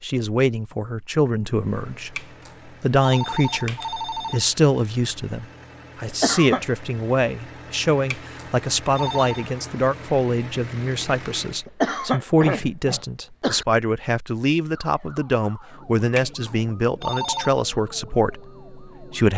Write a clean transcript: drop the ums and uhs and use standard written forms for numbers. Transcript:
She is waiting for her children to emerge. The dying creature is still of use to them. I see it drifting away, showing like a spot of light against the dark foliage of the near cypresses, some 40 feet distant. The spider would have to leave the top of the dome where the nest is being built on its trellis work support. She would